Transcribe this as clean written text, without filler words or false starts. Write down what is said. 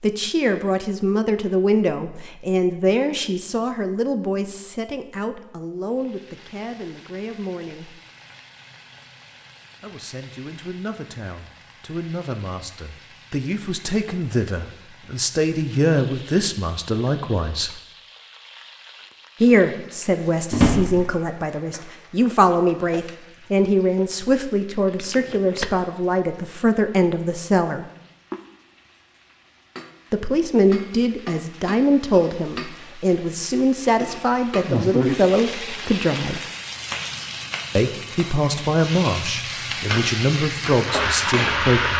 The cheer brought his mother to the window, and there she saw her little boy setting out alone with the cab in the grey of morning. "I will send you into another town, to another master. The youth was taken thither, and stayed a year with this master likewise." "Here," said West, seizing Colette by the wrist, "you follow me, Braith," and he ran swiftly toward a circular spot of light at the further end of the cellar. The policeman did as Diamond told him, and was soon satisfied that the little fellow could drive. He passed by a marsh in which a number of frogs were still croaking.